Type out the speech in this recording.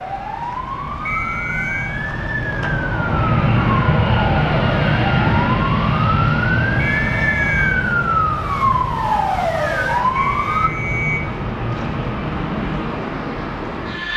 (no speech)